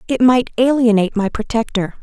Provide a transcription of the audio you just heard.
It might alienate my protector.